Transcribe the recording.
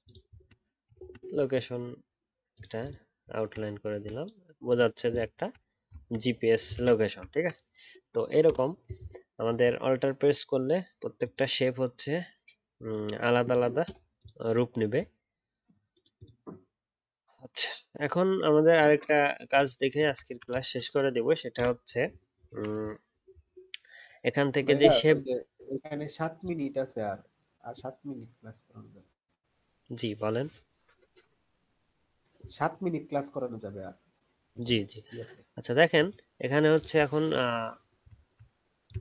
Location একটা outline করে দিলাম, বোঝাচ্ছে যে একটা জিপিএস লোকেশন। ঠিক আছে, তো এরকম আমাদের অল্টার প্রেস করলে প্রত্যেকটা শেপ হচ্ছে আলাদা আলাদা রূপ নেবে। আচ্ছা, এখন আমাদের আরেকটা কাজ দেখে আজকের ক্লাস শেষ করে দেব, সেটা হচ্ছে এখান থেকে যে শেপ, এখানে 7 মিনিট আছে আর 7 মিনিট ক্লাস করানো যাবে। জি বলেন। 7 মিনিট ক্লাস করানো যাবে আর জি জি। আচ্ছা দেখেন, এখানে হচ্ছে এখন